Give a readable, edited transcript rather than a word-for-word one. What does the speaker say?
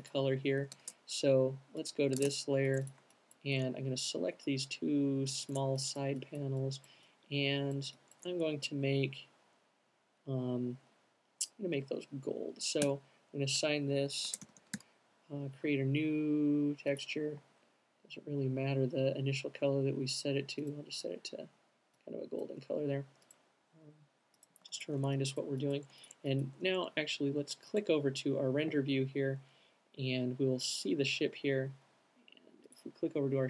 color here. So let's go to this layer, and I'm going to select these two small side panels, and I'm going to make those gold. So I'm going to assign this, create a new texture. Doesn't really matter the initial color that we set it to. I'll just set it to kind of a golden color there, just to remind us what we're doing. And now actually let's click over to our render view here, and we'll see the ship here. And if we click over to our